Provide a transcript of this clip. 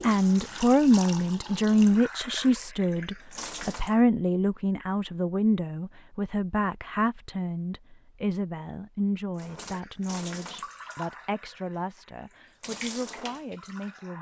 And for a moment during which she stood, apparently looking out of the window with her back half turned, Isabel enjoyed that knowledge, that extra luster which is required to make your